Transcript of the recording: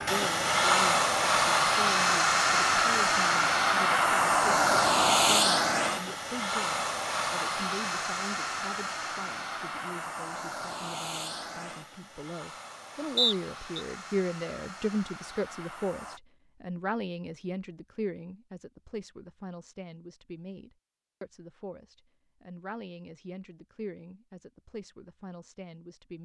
Then a warrior appeared, here and there, driven to the skirts of the forest, and rallying as he entered the clearing, as at the place where the final stand was to be made.